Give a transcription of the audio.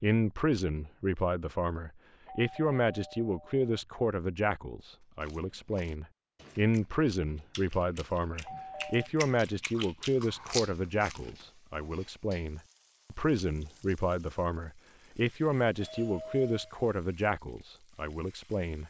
"In prison," replied the farmer. "If your majesty will clear this court of the jackals, I will explain." "In prison," replied the farmer. "If your majesty will clear this court of the jackals, I will explain." "Prison," replied the farmer. "If your majesty will clear this court of the jackals, I will explain."